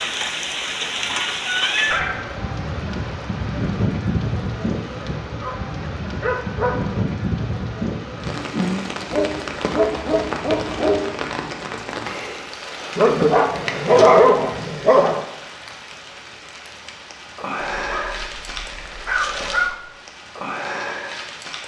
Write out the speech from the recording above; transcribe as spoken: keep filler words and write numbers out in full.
(no speech)